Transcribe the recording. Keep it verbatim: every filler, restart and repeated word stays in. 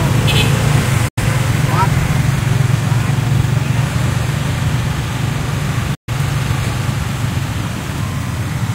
(no speech)